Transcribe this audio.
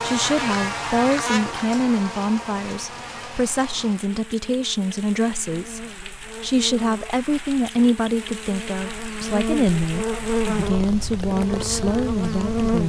She should have bells and cannon and bonfires, processions and deputations and addresses. She should have everything that anybody could think of. Just like an inmate, who began to wander slowly back the room.